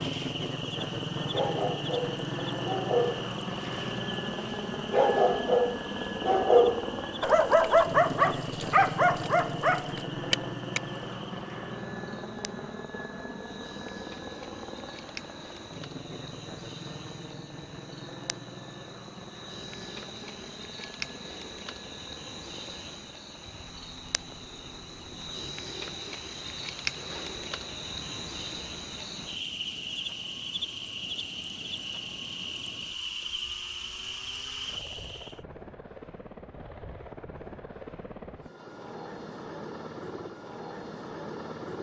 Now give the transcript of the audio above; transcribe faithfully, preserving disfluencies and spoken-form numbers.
(no speech)